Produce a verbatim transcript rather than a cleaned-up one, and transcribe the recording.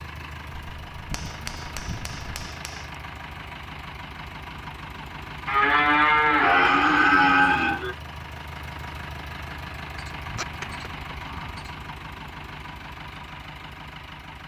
(no speech)